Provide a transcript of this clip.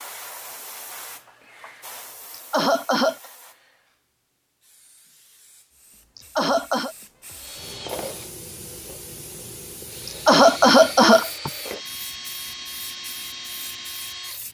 (no speech)